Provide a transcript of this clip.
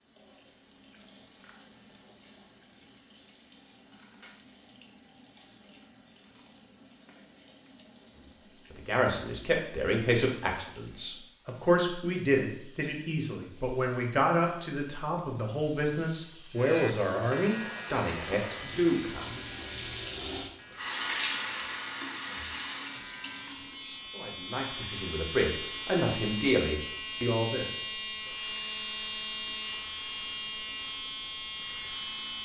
The garrison is kept there in case of accidents. Of course we did it easily, but when we got up to the top of the whole business, where was our army? Darling pets, do come. Oh, I'd like to visit with a friend. I love him dearly. See all this.